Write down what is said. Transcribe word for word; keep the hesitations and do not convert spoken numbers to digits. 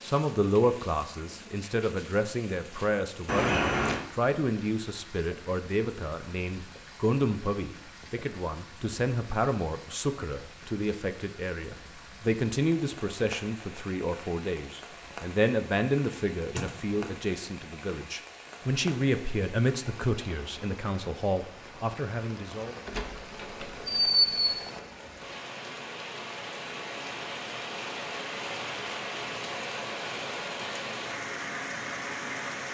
Some of the lower classes, instead of addressing their prayers to Varuna, try to induce a spirit or devata named Gondumpavi (wicked one) to send her paramour Sukra to the affected area. They continue this procession for three or four days, and then abandon the figure in a field adjacent to the village. When she reappeared amidst the courtiers in the council hall, after having dissolved